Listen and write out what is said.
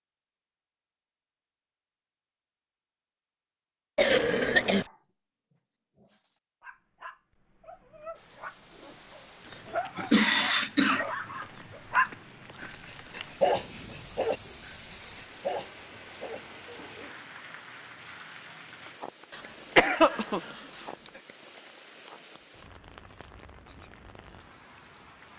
(no speech)